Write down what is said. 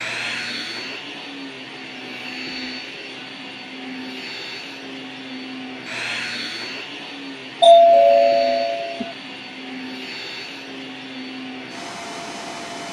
(no speech)